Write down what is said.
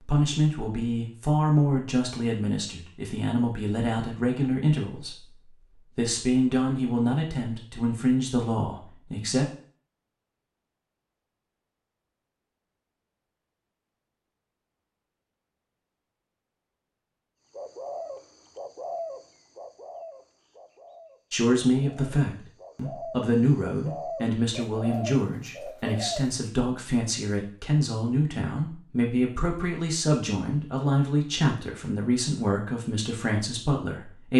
Punishment will be far more justly administered if the animal be let out at regular intervals. This being done, he will not attempt to infringe the law, except assures me of the fact of the New Road and Mr. William George, an extensive dog fancier at Kensal, Newtown, may be appropriately subjoined a lively chapter from the recent work of Mr. Francis Butler,